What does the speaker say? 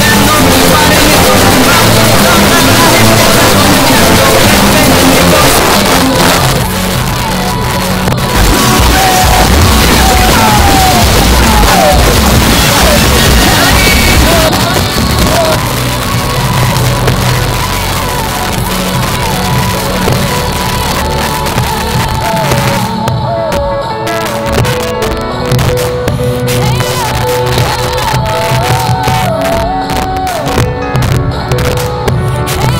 (no speech)